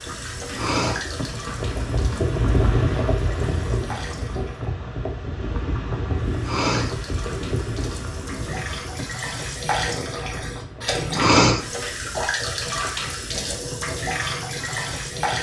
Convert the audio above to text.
(no speech)